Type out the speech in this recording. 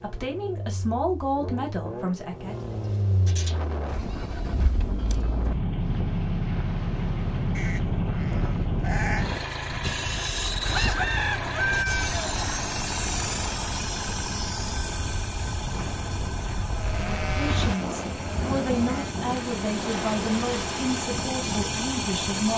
obtaining a small gold medal from the Academy. Patience, were they not aggravated by the most insupportable anguish of